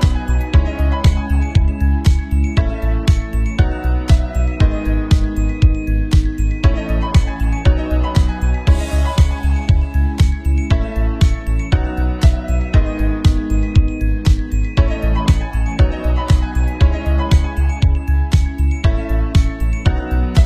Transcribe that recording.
(no speech)